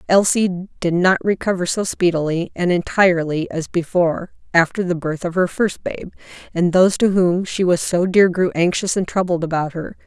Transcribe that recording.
Elsie did not recover so speedily and entirely as before after the birth of her first babe, and those to whom she was so dear grew anxious and troubled about her.